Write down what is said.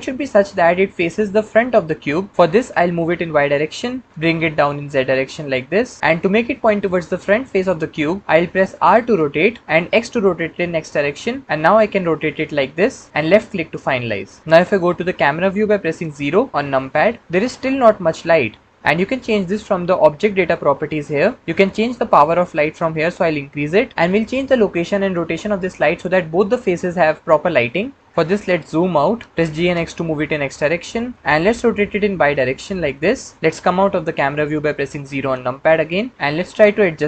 should be such that it faces the front of the cube. For this, I'll move it in Y direction, bring it down in Z direction like this, and to make it point towards the front face of the cube, I'll press R to rotate and X to rotate it in X direction, and now I can rotate it like this and left click to finalize. Now if I go to the camera view by pressing 0 on numpad, there is still not much light. And you can change this from the object data properties here. You can change the power of light from here, so I'll increase it, and we'll change the location and rotation of this light so that both the faces have proper lighting. For this, let's zoom out, press G and X to move it in X direction, and let's rotate it in Y direction like this. Let's come out of the camera view by pressing 0 on numpad again, and let's try to adjust